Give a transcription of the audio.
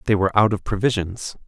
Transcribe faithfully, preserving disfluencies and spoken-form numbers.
They were out of provisions.